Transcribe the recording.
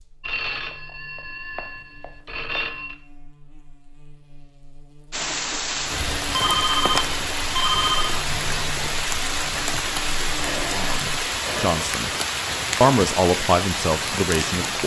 Johnson. Farmers all apply themselves to the raising of